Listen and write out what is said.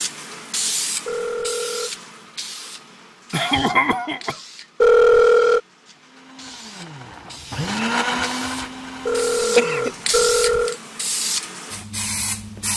(no speech)